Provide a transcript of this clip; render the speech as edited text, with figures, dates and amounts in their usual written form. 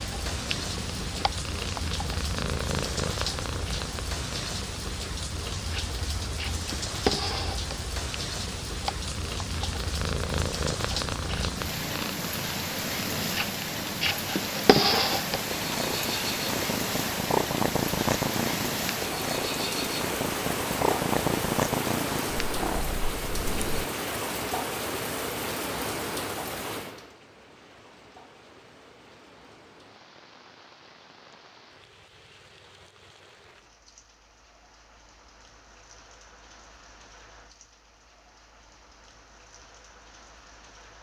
(no speech)